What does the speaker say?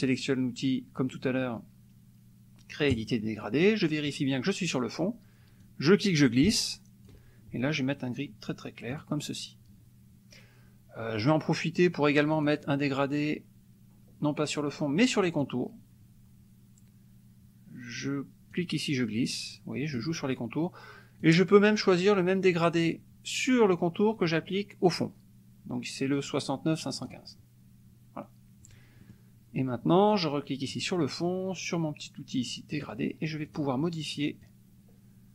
sélectionne l'outil comme tout à l'heure, créer, éditer, dégrader, je vérifie bien que je suis sur le fond, je clique, je glisse, et là je vais mettre un gris très très clair, comme ceci. Je vais en profiter pour également mettre un dégradé, non pas sur le fond, mais sur les contours. Je clique ici, je glisse, vous voyez, je joue sur les contours, et je peux même choisir le même dégradé sur le contour que j'applique au fond. Donc c'est le 69-515. Voilà. Et maintenant, je reclique ici sur le fond, sur mon petit outil ici dégradé, et je vais pouvoir modifier